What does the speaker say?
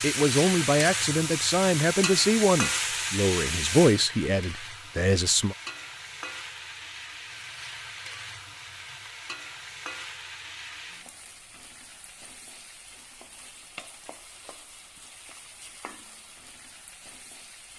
It was only by accident that Syme happened to see one. Lowering his voice, he added, "There's a small..."